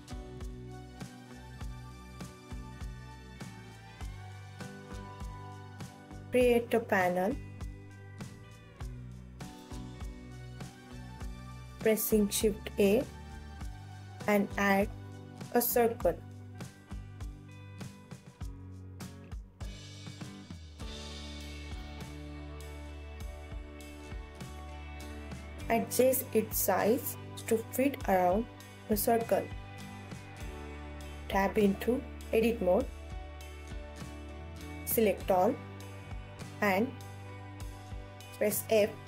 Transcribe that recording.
Create a panel. Pressing Shift A and add a circle. Adjust its size to fit around the circle. Tap into Edit mode. Select all and press F